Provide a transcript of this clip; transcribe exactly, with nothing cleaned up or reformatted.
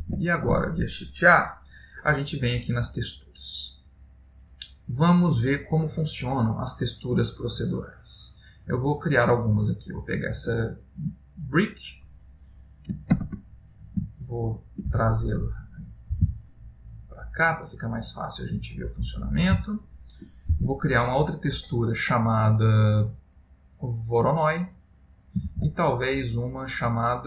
E agora, via Shift A, a gente vem aqui nas texturas. Vamos ver como funcionam as texturas procedurais. Eu vou criar algumas aqui. Vou pegar essa brick, vou trazê-la para cá para ficar mais fácil a gente ver o funcionamento. Vou criar uma outra textura chamada Voronoi e talvez uma chamada